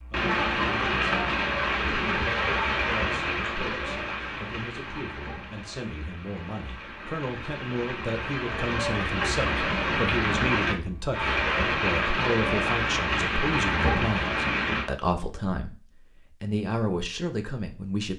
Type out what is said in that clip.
his approval and sending him more money. Colonel Kenton wrote that he would come south himself, but he was needed in Kentucky, where powerful factions opposing their plans. An awful time, and the hour was surely coming when we should